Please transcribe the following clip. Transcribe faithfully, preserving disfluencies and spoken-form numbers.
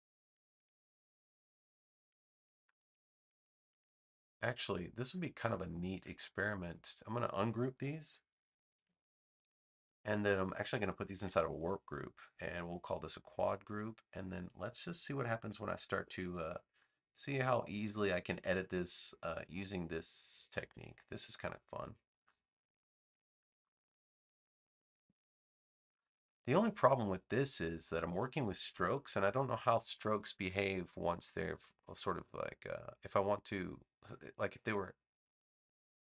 Actually, this would be kind of a neat experiment. I'm going to ungroup these. And then I'm actually going to put these inside a work group. And we'll call this a quad group. And then let's just see what happens when I start to uh, see how easily I can edit this uh, using this technique. This is kind of fun. The only problem with this is that I'm working with strokes, and I don't know how strokes behave once they're sort of like, uh, if I want to, like if they were